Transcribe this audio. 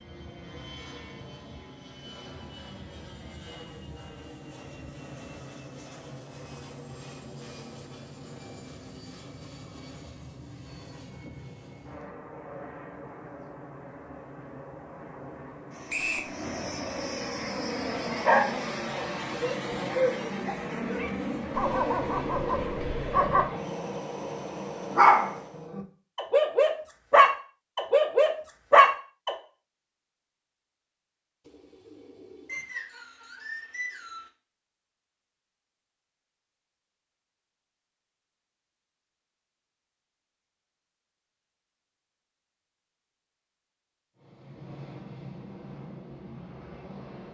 (no speech)